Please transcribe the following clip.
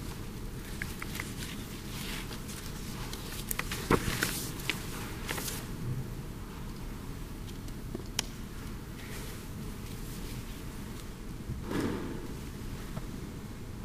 (no speech)